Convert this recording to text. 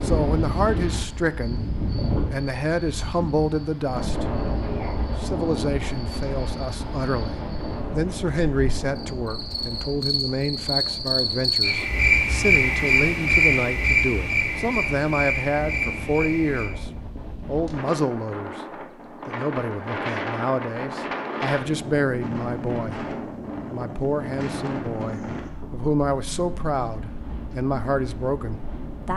So when the heart is stricken and the head is humbled in the dust, civilization fails us utterly. Then Sir Henry set to work and told him the main facts of our adventures, sitting till late into the night to do it. Some of them I have had for 40 years, old muzzle loaders that nobody would look at nowadays. I have just buried my boy, my poor handsome boy, of whom I was so proud, and my heart is broken.